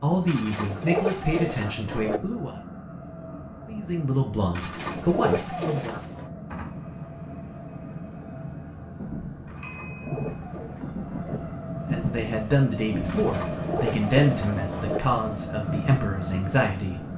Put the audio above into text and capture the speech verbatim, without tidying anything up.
All the evening Nicholas paid attention to a blue-eyed, pleasing little blonde, the wife of one. As they had done the day before, they condemned him as the cause of the Emperor's anxiety.